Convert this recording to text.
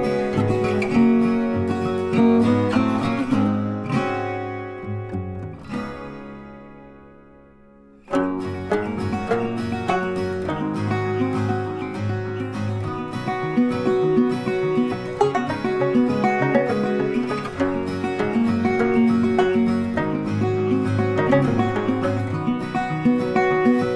(no speech)